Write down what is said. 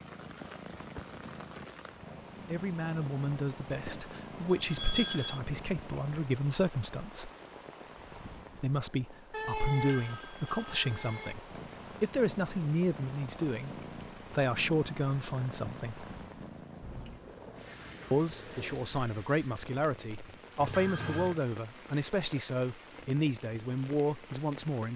Every man and woman does the best of which his particular type is capable under a given circumstance. They must be up and doing, accomplishing something. If there is nothing near them that needs doing, they are sure to go and find something. The sure sign of a great muscularity, are famous the world over, and especially so in these days when war is once more in